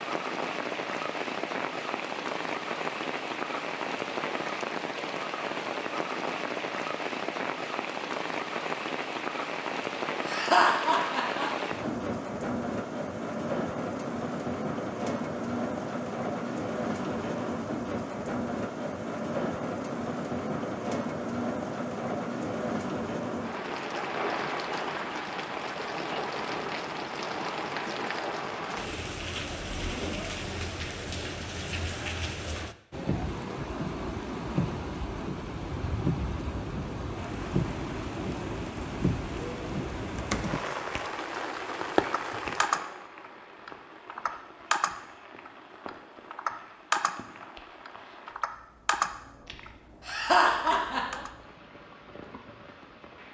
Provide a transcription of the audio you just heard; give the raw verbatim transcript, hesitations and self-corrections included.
(no speech)